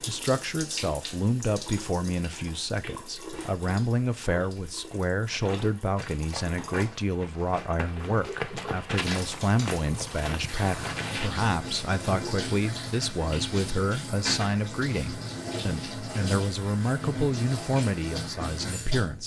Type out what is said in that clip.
The structure itself loomed up before me in a few seconds, a rambling affair with square, shouldered balconies and a great deal of wrought iron work, after the most flamboyant Spanish pattern. Perhaps, I thought quickly, this was, with her, a sign of greeting, and there was a remarkable uniformity of size and appearance.